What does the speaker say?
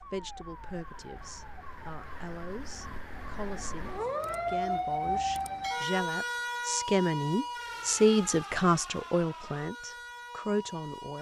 Vegetable purgatives are aloes, colocynth, gamboge, jalap, scammony, seeds of castor oil plant, croton oil,